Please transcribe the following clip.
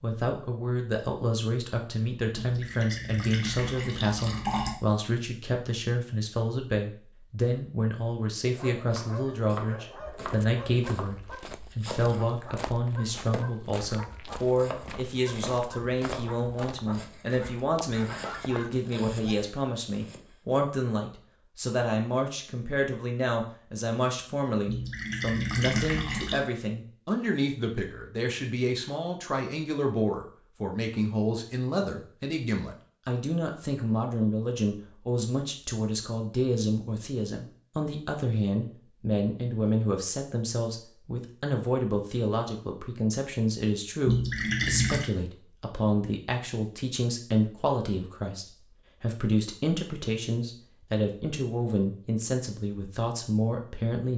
Without a word, the outlaws raced up to meet their timely friends and gained shelter of the castle, whilst Richard kept the sheriff and his fellows at bay. Then, when all were safely across the little drawbridge, the knight gave the word, and fell back upon his stronghold also. For if he is resolved to reign, he won't want me, and if he wants me, he will give me what he has promised me, warmth and light, so that I march comparatively now as I marched formerly, from nothing to everything. Underneath the picker there should be a small triangular bore for making holes in leather and a gimlet. I do not think modern religion owes much to what is called deism or theism. On the other hand, men and women who have set themselves, with unavoidable theological preconceptions it is true, to speculate upon the actual teachings and quality of Christ, have produced interpretations that have interwoven insensibly with thoughts more apparently